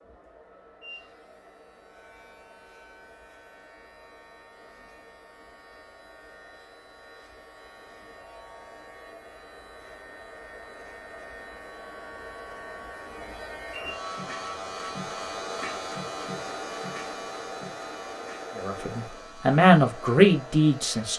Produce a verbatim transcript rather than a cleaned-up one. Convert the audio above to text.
A man of great deeds and strength.